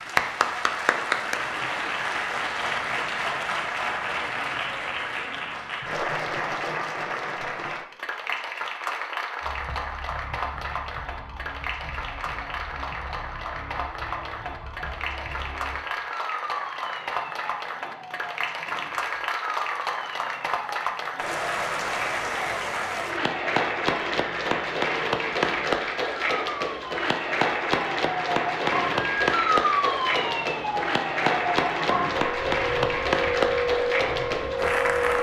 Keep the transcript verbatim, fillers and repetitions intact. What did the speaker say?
(no speech)